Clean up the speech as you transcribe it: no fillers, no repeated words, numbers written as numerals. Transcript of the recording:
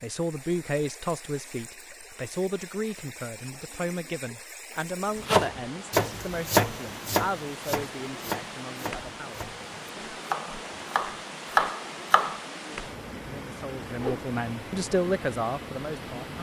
They saw the bouquets tossed to his feet. They saw the degree conferred and the diploma given. And among other ends, this is the most excellent, as also is the intellect among the other powers. The souls of immortal men. Just still liquors are, for the most part.